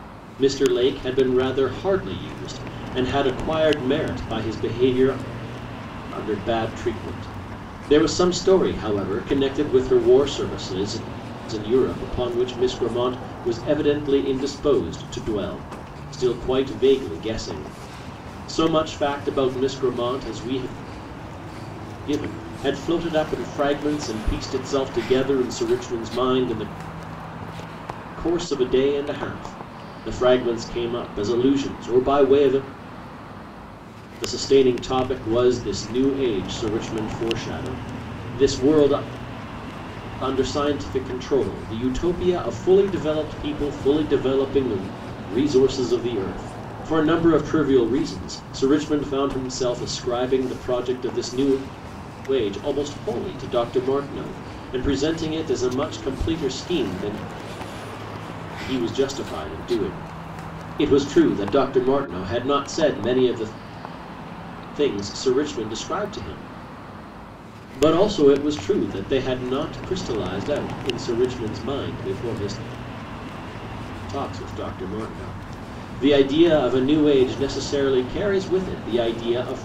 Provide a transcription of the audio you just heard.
Mr. Lake had been rather hardly used, and had acquired merit by his behavior under bad treatment. There was some story, however, connected with her war services in Europe upon which Miss Grammont was evidently indisposed to dwell, still quite vaguely guessing. So much fact about Miss Grammont as we have given had floated up in fragments and pieced itself together in Sir Richmond's mind in the course of a day and a half. The fragments came up as allusions, or by way of it. The sustaining topic was this new age Sir Richmond foreshadowed, this world under scientific control, the utopia of fully developed people fully developing the resources of the earth. For a number of trivial reasons, Sir Richmond found himself ascribing the project of this new age almost wholly to Dr. Martineau, and presenting it as a much completer scheme than he was justified in doing. It was true that Dr. Martineau had not said many of the things Sir Richmond described to him, but also it was true that they had not crystallized out in Sir Richmond's mind before his talks with Dr. Martineau. The idea of a new age necessarily carries with it the idea of